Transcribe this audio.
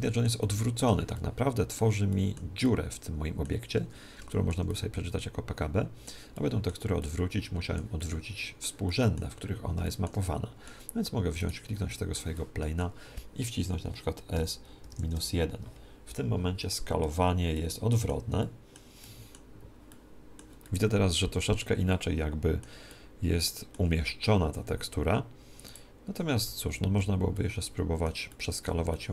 Widać, że on jest odwrócony. Tak naprawdę tworzy mi dziurę w tym moim obiekcie, którą można by sobie przeczytać jako PKB. Aby tę teksturę odwrócić, musiałem odwrócić współrzędne, w których ona jest mapowana. Więc mogę kliknąć w tego swojego plane'a i wcisnąć na przykład S-1. W tym momencie skalowanie jest odwrotne. Widzę teraz, że troszeczkę inaczej jakby jest umieszczona ta tekstura. Natomiast cóż, no można byłoby jeszcze spróbować przeskalować ją